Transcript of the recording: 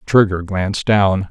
Trigger glanced down.